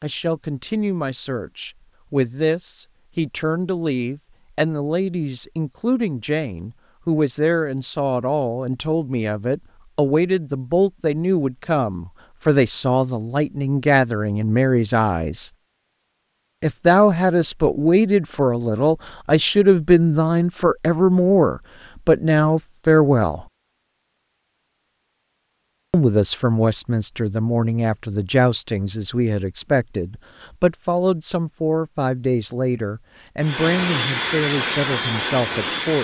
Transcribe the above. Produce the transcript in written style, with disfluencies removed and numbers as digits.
I shall continue my search." With this, he turned to leave, and the ladies, including Jane, who was there and saw it all and told me of it, awaited the bolt they knew would come, for they saw the lightning gathering in Mary's eyes. "If thou hadst but waited for a little, I should have been thine for evermore. But now farewell." With us from Westminster the morning after the joustings, as we had expected, but followed some 4 or 5 days later, and Brandon had fairly settled himself at court